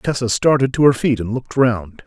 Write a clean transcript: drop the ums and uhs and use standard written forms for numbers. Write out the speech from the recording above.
Tessa started to her feet and looked round.